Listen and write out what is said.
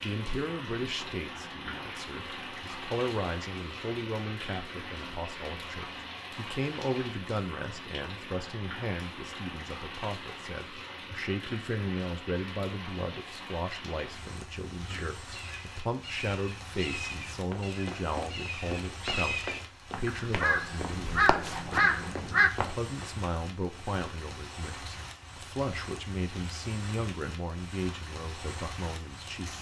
The Imperial British States, he answered, his color rising in the Holy Roman Catholic and Apostolic Church. He came over to the gun rest and, thrusting a hand into Stephen's upper pocket, said, her shapely fingernails redded by the blood of squashed lice from the children's shirts. The plump, shadowed face and sullen oval jowls recalled it Crouch, patron of arts in New England. A pleasant smile broke quietly over his lips. A flush which made him seem younger and more engaging rose to Buck Mulligan's cheeks.